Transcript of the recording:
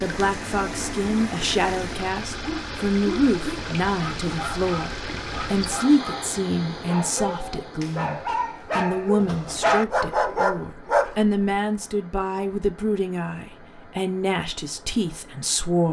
The black fox skin a shadow cast from the roof nigh to the floor, and sleek it seemed, and soft it gleamed, and the woman stroked it o'er, and the man stood by with a brooding eye, and gnashed his teeth and swore.